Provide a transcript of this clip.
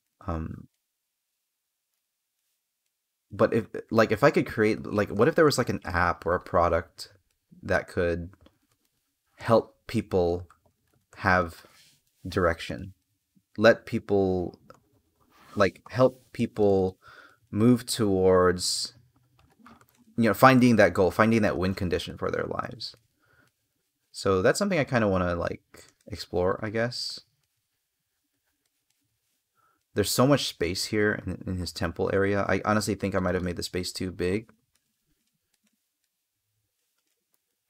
But if I could create, like, what if there was like an app or a product that could help people have direction, let people, like, help people move towards, you know, finding that goal, finding that win condition for their lives. So that's something I kind of want to, like, explore, I guess. There's so much space here in his temple area. I honestly think I might have made the space too big.